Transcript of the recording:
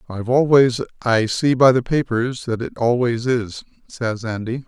I see by the papers that it always is, says Andy.